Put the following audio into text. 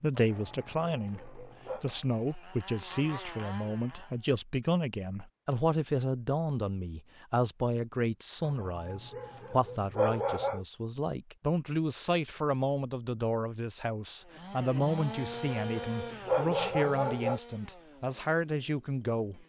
The day was declining. The snow, which had ceased for a moment, had just begun again. And what if it had dawned on me, as by a great sunrise, what that righteousness was like? Don't lose sight for a moment of the door of this house, and the moment you see anything, rush here on the instant, as hard as you can go.